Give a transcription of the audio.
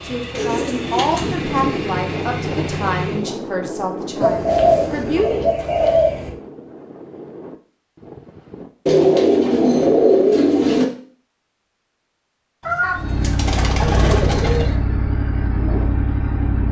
She had forgotten all her past life up to the time when she first saw the child, her beauty.